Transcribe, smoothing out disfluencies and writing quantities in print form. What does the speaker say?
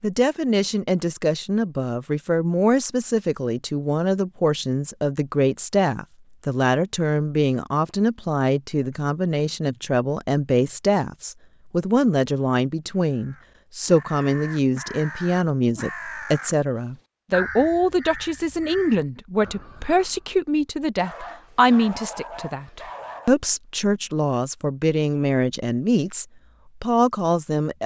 The definition and discussion above refer more specifically to one of the portions of the great staff, the latter term being often applied to the combination of treble and bass staffs, with one ledger line between, so commonly used in piano music, etc. Though all the duchesses in England were to persecute me to the death, I mean to stick to that. Pope's church laws forbidding marriage and meats, Paul calls them